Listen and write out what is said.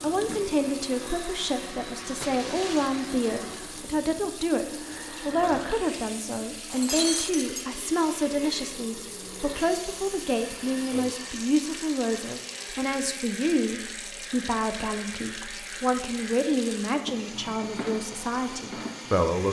I once intended to equip a ship that was to sail all round the earth, but I did not do it, although I could have done so, and then too I smell so deliciously, for close before the gate bloom the most beautiful roses, and as for you, he bowed gallantly, one can readily imagine the charm of your society. Bella